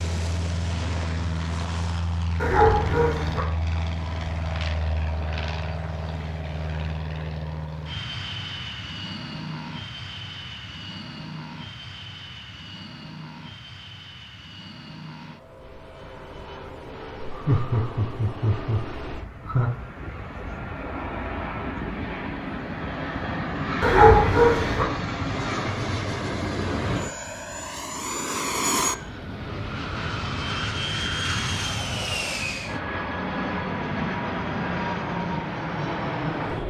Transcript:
(no speech)